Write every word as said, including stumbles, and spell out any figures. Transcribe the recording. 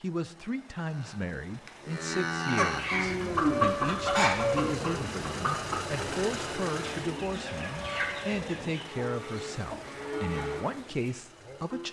He was three times married in six years, and each time he deserted her and forced her to divorce him and to take care of herself, and in one case of a child.